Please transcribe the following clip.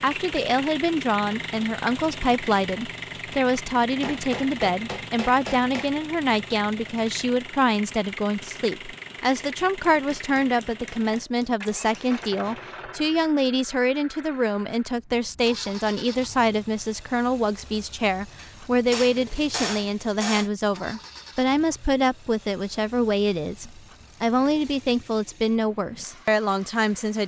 After the ale had been drawn and her uncle's pipe lighted, there was Toddy to be taken to bed and brought down again in her nightgown because she would cry instead of going to sleep. As the trump card was turned up at the commencement of the second deal, 2 young ladies hurried into the room and took their stations on either side of Mrs. Colonel Wugsby's chair, where they waited patiently until the hand was over. But I must put up with it whichever way it is. I've only to be thankful it's been no worse. A very long time since I